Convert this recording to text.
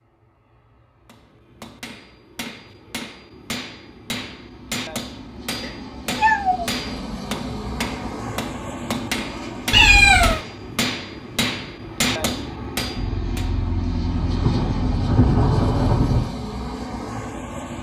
(no speech)